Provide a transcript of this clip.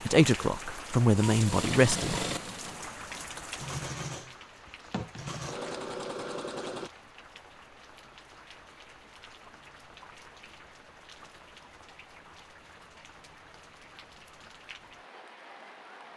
at 8 o'clock from where the main body rested.